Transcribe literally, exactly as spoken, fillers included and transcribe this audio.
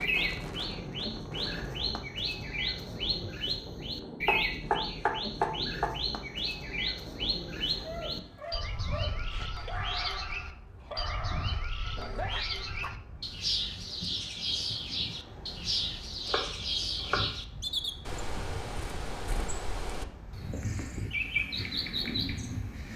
(no speech)